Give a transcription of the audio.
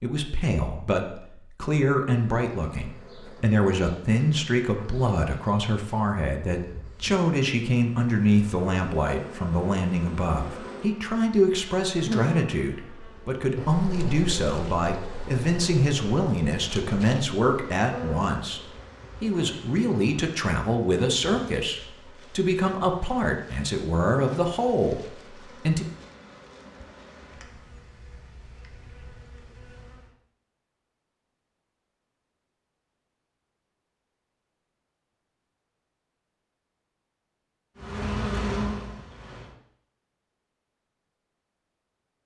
It was pale, but clear and bright-looking, and there was a thin streak of blood across her forehead that showed as she came underneath the lamplight from the landing above. He tried to express his gratitude, but could only do so by evincing his willingness to commence work at once. He was really to travel with a circus, to become a part, as it were, of the whole, and to...